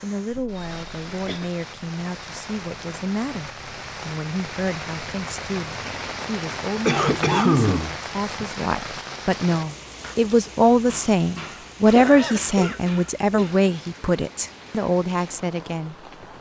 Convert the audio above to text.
In a little while the Lord Mayor came out to see what was the matter, and when he heard how things stood, he was almost as uneasy as half his wife. But no, it was all the same, whatever he said and whichever way he put it. The old hag said again,